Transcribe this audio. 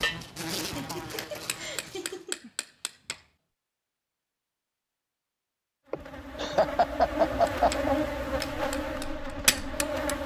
(no speech)